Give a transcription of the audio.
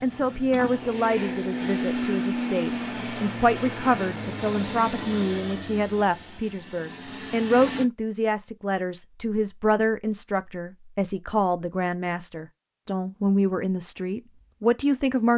And so Pierre was delighted with his visit to his estate, and quite recovered the philanthropic mood in which he had left Petersburg, and wrote enthusiastic letters to his "brother instructor," as he called the Grand Master. "When we were in the street, 'What do you think of